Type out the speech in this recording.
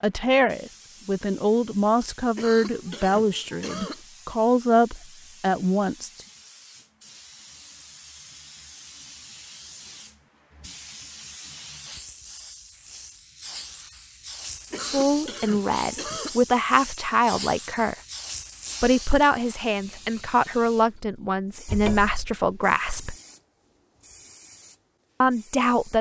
A terrace with an old moss-covered balustrade calls up at once full and red, with a half-childlike cur. But he put out his hands and caught her reluctant ones in a masterful grasp. Beyond doubt